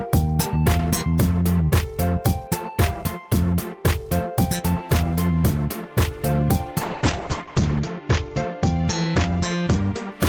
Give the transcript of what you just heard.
(no speech)